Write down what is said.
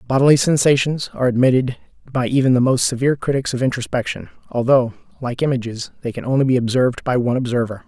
Bodily sensations are admitted by even the most severe critics of introspection, although, like images, they can only be observed by one observer.